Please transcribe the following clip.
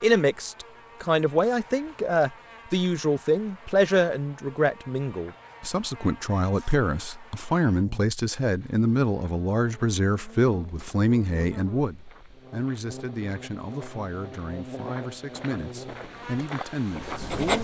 in a mixed kind of way, I think. The usual thing, pleasure and regret mingle. Subsequent trial at Paris, a fireman placed his head in the middle of a large brazier filled with flaming hay and wood, and resisted the action of the fire during 5 or 6 minutes, and even 10 minutes.